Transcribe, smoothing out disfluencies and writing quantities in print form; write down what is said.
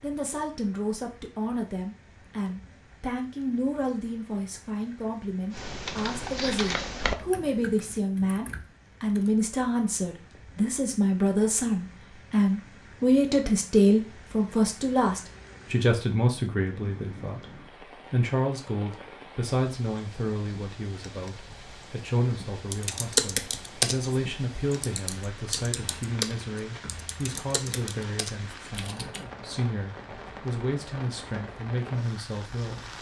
Then the Sultan rose up to honor them and, thanking Nur al-Din for his fine compliment, asked the Wazir, "Who may be this young man?" And the minister answered, "This is my brother's son," and related his tale from first to last. She jested most agreeably, they thought. And Charles Gould, besides knowing thoroughly what he was about, had shown himself a real hustler. The desolation appealed to him like the sight of human misery, whose causes were varied and profound. Senior was wasting his strength and making himself ill.